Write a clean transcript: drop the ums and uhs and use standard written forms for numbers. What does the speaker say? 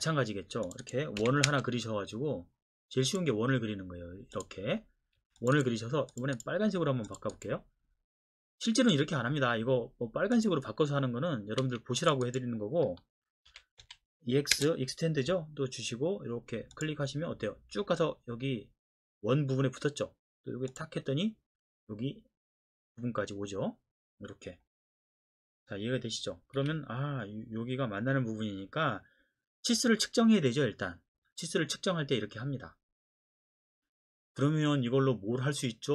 마찬가지겠죠. 이렇게 원을 하나 그리셔가지고 제일 쉬운 게 원을 그리는 거예요. 이렇게 원을 그리셔서 이번엔 빨간색으로 한번 바꿔볼게요. 실제로는 이렇게 안 합니다. 이거 뭐 빨간색으로 바꿔서 하는 거는 여러분들 보시라고 해드리는 거고, 익스텐드죠? 또 주시고 이렇게 클릭하시면 어때요? 쭉 가서 여기 원 부분에 붙었죠? 또 여기 탁 했더니 여기 부분까지 오죠? 이렇게. 자, 이해가 되시죠? 그러면 여기가 만나는 부분이니까 치수를 측정해야 되죠. 일단 치수를 측정할 때 이렇게 합니다. 그러면 이걸로 뭘 할 수 있죠?